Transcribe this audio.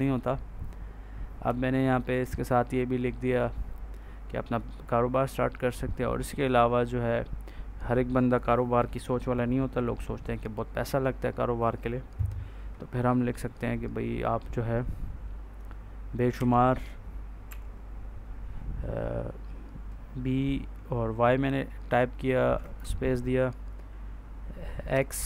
नहीं होता। अब मैंने यहाँ पे इसके साथ ये भी लिख दिया कि अपना कारोबार स्टार्ट कर सकते हैं। और इसके अलावा जो है हर एक बंदा कारोबार की सोच वाला नहीं होता, लोग सोचते हैं कि बहुत पैसा लगता है कारोबार के लिए। तो फिर हम लिख सकते हैं कि भाई आप जो है बेशुमार बी और वाई मैंने टाइप किया, स्पेस दिया, एक्स